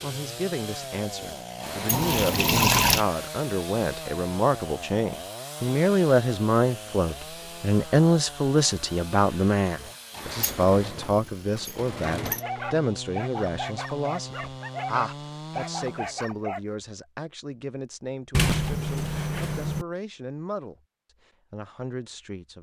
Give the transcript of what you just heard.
While he's giving this answer, the demeanor of the image of God underwent a remarkable change. He merely let his mind float in an endless felicity about the man. Mrs. followed to talk of this or that, demonstrating the rationalist philosophy. Ah, that sacred symbol of yours has actually given its name to a description of desperation and muddle in 100 streets of